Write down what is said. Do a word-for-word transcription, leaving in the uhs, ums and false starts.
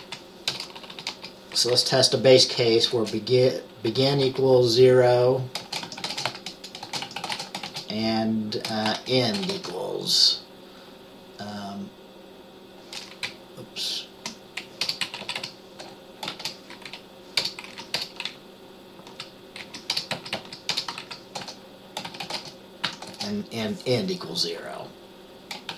So let's test a base case where begin, begin equals zero and uh, end equals um, oops and, and end equals zero.